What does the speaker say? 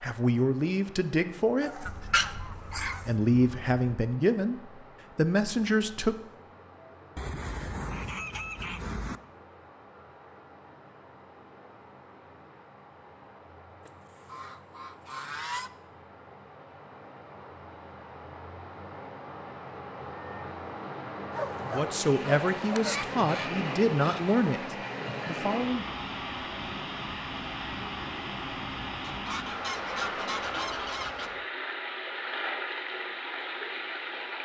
Have we your leave to dig for it?" And leave having been given, the messengers took whatsoever he was taught, he did not learn it. The following